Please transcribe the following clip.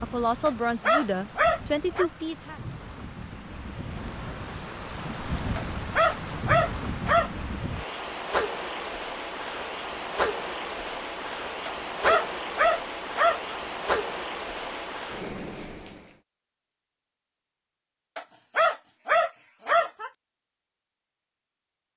A colossal bronze Buddha, 22 feet high.